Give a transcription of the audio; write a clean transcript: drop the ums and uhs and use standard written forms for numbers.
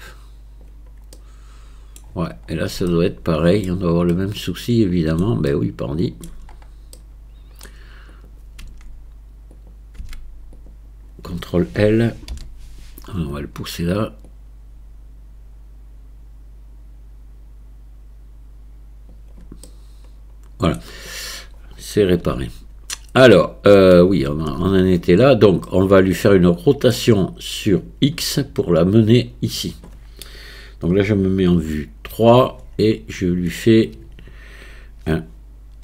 Ouais, et là ça doit être pareil, on doit avoir le même souci évidemment. Ben oui, pardi. CTRL L, on va le pousser là. Voilà, c'est réparé. Alors, oui, on en était là. Donc, on va lui faire une rotation sur X pour la mener ici. Donc là, je me mets en vue 3 et je lui fais un